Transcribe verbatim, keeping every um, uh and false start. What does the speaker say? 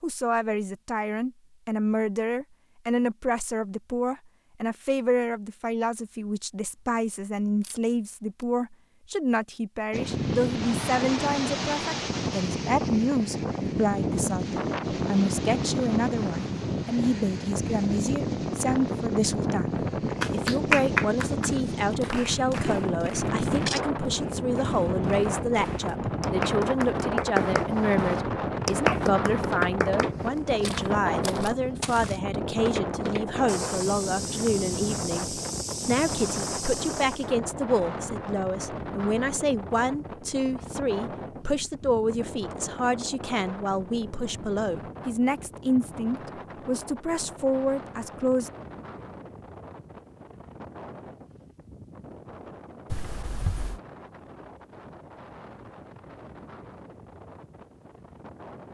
Whosoever is a tyrant, and a murderer, and an oppressor of the poor, and a favourer of the philosophy which despises and enslaves the poor, should not he perish, though he be seven times a prefect? That is bad news, replied the Sultan. I must get you another one. And he bade his Grand Vizier send for the Sultan. If you'll break one of the teeth out of your shell comb, Lois, I think I can push it through the hole and raise the latch up. The children looked at each other and murmured, Isn't the gobbler fine, though? One day in July, their mother and father had occasion to leave home for a long afternoon and evening. Now, Kitty, put your back against the wall, said Lois, and when I say one, two, three, push the door with your feet as hard as you can while we push below. His next instinct was to press forward as close